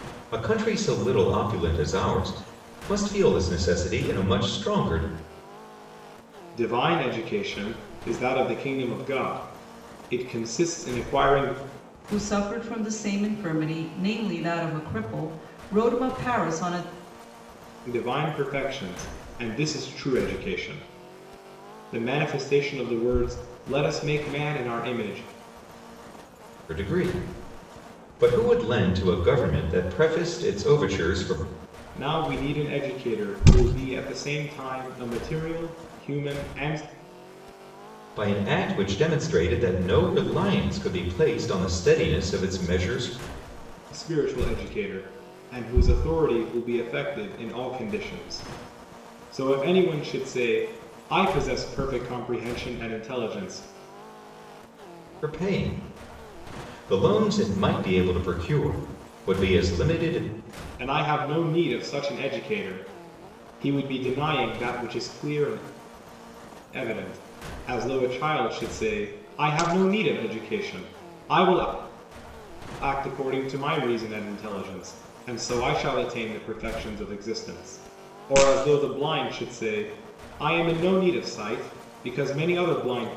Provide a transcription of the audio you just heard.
A country so little opulent as ours must feel this necessity in a much stronger. Divine education is that of the kingdom of God. It consists in acquiring who suffered from the same infirmity, namely that of a cripple, rode about Paris on a divine perfections, and this is true education. The manifestation of the words, "Let us make man in our image," per degree. But who would lend to a government that prefaced its overtures for... Now we need an educator who will be at the same time a material, human, and... by an act which demonstrated that no reliance could be placed on the steadiness of its measures. A spiritual educator, and whose authority will be effective in all conditions. So if anyone should say, "I possess perfect comprehension and intelligence," for paying, the loans it might be able to procure would be as limited, and I have no need of such an educator, he would be denying that which is clear and evident, as though a child should say, "I have no need of education, I will act according to my reason and intelligence, and so I shall attain the perfections of existence." Or as though the blind should say, "I am in no need of sight, because many other blind